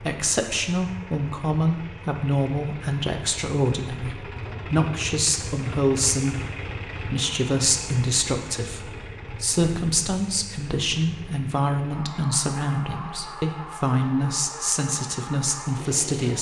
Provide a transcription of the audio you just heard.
Exceptional, uncommon, abnormal and extraordinary. Noxious, unwholesome, mischievous and destructive. Circumstance, condition, environment and surroundings. Fineness, sensitiveness and fastidiousness.